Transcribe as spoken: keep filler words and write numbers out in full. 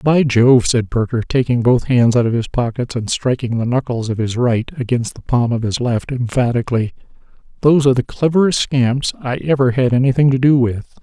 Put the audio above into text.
"By Jove," said Perker, taking both hands out of his pockets and striking the knuckles of his right against the palm of his left emphatically. "Those are the cleverest scamps I ever had anything to do with."